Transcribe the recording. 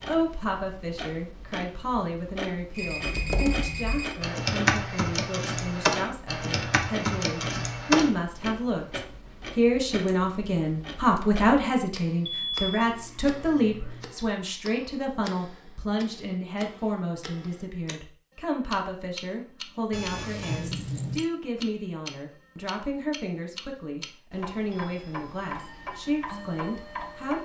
"Oh, Papa Fisher!" cried Polly, with a merry peal, in which Jasper, unhappily bewitched in his grouse effort, had joined, "we must have looked." Here she went off again. Hop! Without hesitating, the rats took the leap, swam straight to the funnel, plunged in head foremost, and disappeared. "Come, Papa Fisher," holding out her hand, "do give me the honor." Dropping her fingers quickly, and turning away from the glass, she exclaimed, "How